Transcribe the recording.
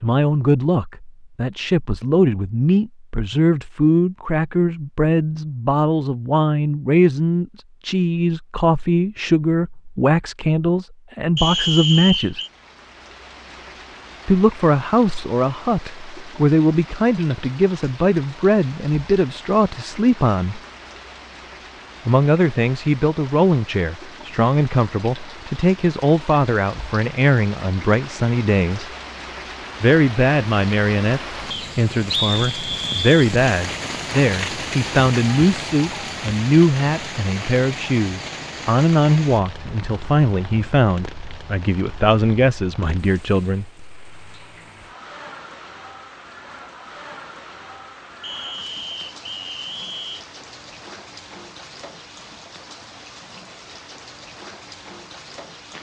To my own good luck, that ship was loaded with meat, preserved food, crackers, breads, bottles of wine, raisins, cheese, coffee, sugar, wax candles, and boxes of matches. To look for a house or a hut where they will be kind enough to give us a bite of bread and a bit of straw to sleep on. Among other things, he built a rolling chair, strong and comfortable, to take his old father out for an airing on bright sunny days. "Very bad, my marionette," answered the farmer. "Very bad." There, he found a new suit, a new hat, and a pair of shoes. On and on he walked, until finally he found... I give you 1,000 guesses, my dear children.